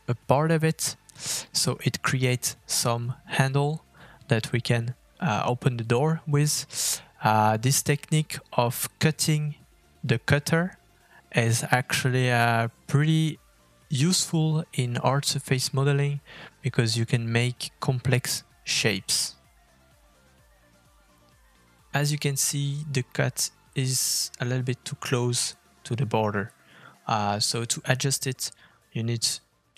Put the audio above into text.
a part of it. So it creates some handle that we can open the door with. This technique of cutting the cutter is actually pretty useful in hard surface modeling because you can make complex shapes. As you can see, the cut is a little bit too close to the border. So to adjust it, you need